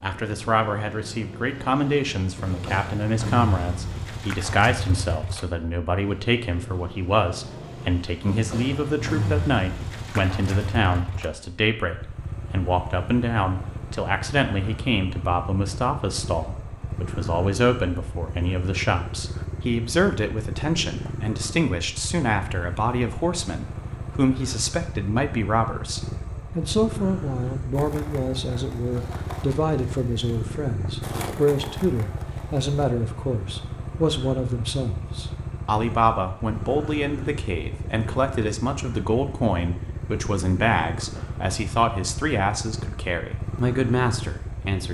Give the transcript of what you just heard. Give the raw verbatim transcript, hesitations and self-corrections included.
After this robber had received great commendations from the captain and his comrades, he disguised himself so that nobody would take him for what he was, and taking his leave of the troop that night, went into the town just at daybreak, and walked up and down till accidentally he came to Baba Mustapha's stall, which was always open before any of the shops. He observed it with attention, and distinguished soon after a body of horsemen, whom he suspected might be robbers. And so for a while Norman was, as it were, divided from his old friends, whereas Tudor, as a matter of course, was one of themselves. Ali Baba went boldly into the cave and collected as much of the gold coin, which was in bags, as he thought his three asses could carry. "My good master," answered